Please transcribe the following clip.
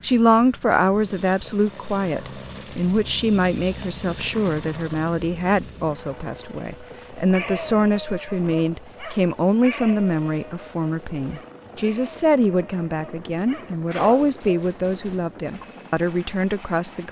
She longed for hours of absolute quiet, in which she might make herself sure that her malady had also passed away, and that the soreness which remained came only from the memory of former pain. Jesus said he would come back again, and would always be with those who loved him. The daughter returned across the